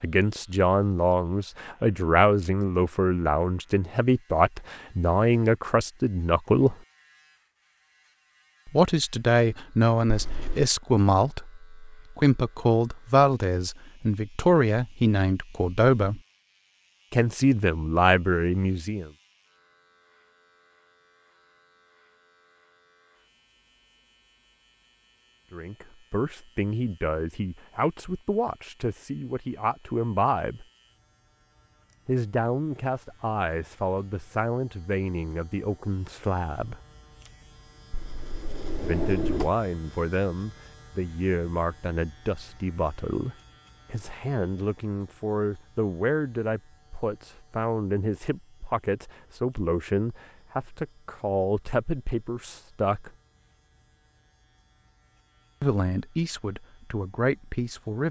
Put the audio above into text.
Against John Long's a drowsing loafer lounged in heavy thought, gnawing a crusted knuckle. What is today known as Esquimalt, Quimper called Valdez, and Victoria he named Cordoba. Can see them Library Museum. Drink. First thing he does, he outs with the watch to see what he ought to imbibe. His downcast eyes followed the silent veining of the oaken slab. Vintage wine for them, the year marked on a dusty bottle. His hand looking for the where did I put found in his hip pocket soap lotion, have to call tepid paper stuck. Overland eastward to a great peaceful river.